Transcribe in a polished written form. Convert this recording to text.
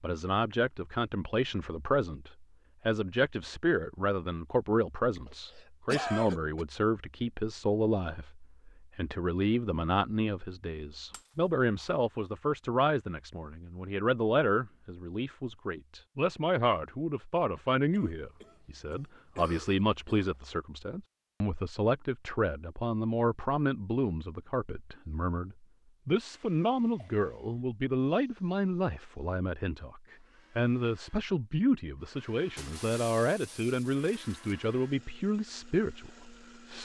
but as an object of contemplation for the present, as objective spirit rather than corporeal presence, Grace Melbury would serve to keep his soul alive and to relieve the monotony of his days. Melbury himself was the first to rise the next morning, and when he had read the letter, his relief was great. "Bless my heart, who would have thought of finding you here?" he said, obviously much pleased at the circumstance, with a selective tread upon the more prominent blooms of the carpet, and murmured, "This phenomenal girl will be the light of my life while I am at Hintock, and the special beauty of the situation is that our attitude and relations to each other will be purely spiritual.